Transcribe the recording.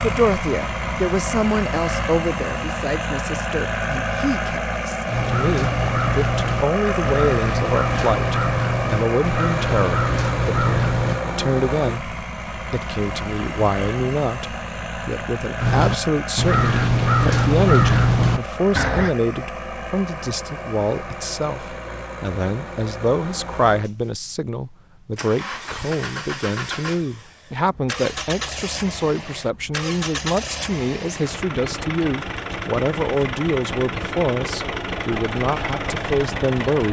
But Dorothea, there was someone else over there besides Mrs. Sturp, and he kept us. To me, it only the wailings of our flight, and the whimpering terror hit me. I turned again. It came to me, why I knew not, yet with an absolute certainty that the energy, the force emanated from the distant wall itself. And then, as though his cry had been a signal, the great cone began to move. It happens that extrasensory perception means as much to me as history does to you. Whatever ordeals were before us, we would not have to face them burly